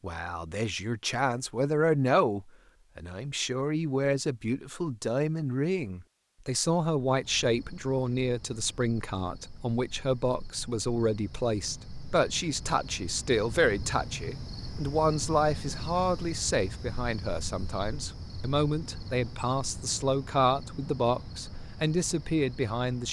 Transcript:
Well, there's your chance whether or no, and I'm sure he wears a beautiful diamond ring." They saw her white shape draw near to the spring cart, on which her box was already placed. "But she's touchy still, very touchy, and one's life is hardly safe behind her sometimes." The moment they had passed the slow cart with the box and disappeared behind the